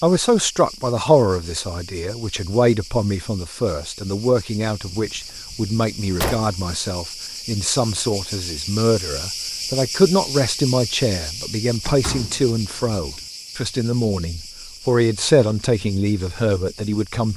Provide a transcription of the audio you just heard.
I was so struck by the horror of this idea, which had weighed upon me from the first, and the working out of which would make me regard myself in some sort as his murderer, that I could not rest in my chair, but began pacing to and fro. First in the morning, for he had said on taking leave of Herbert that he would come